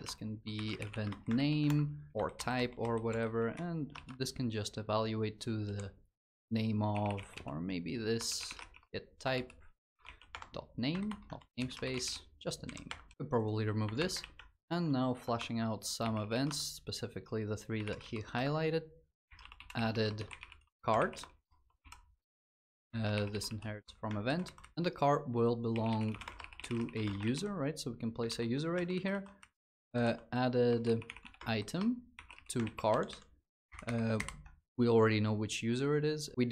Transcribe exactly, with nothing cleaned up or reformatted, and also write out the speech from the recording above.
This can be event name or type or whatever, and this can just evaluate to the name of, or maybe this get type dot name, not namespace, just a name. We'll probably remove this, and now flashing out some events, specifically the three that he highlighted. Added cart. Uh, this inherits from event, and the cart will belong to a user, right? So we can place a user I D here. Uh, added item to cart. Uh, we already know which user it is. We